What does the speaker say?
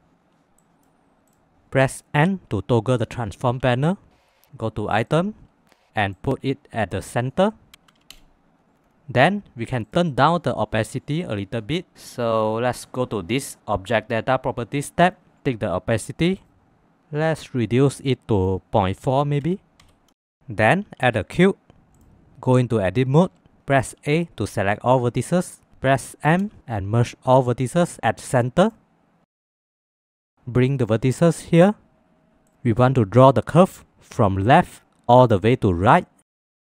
Press N to toggle the transform panel. Go to item and put it at the center. Then we can turn down the opacity a little bit. So let's go to this object data properties tab. Take the opacity. Let's reduce it to 0.4 maybe. Then add a cube. Go into edit mode. Press A to select all vertices. Press M and merge all vertices at center. Bring the vertices here. We want to draw the curve from left all the way to right.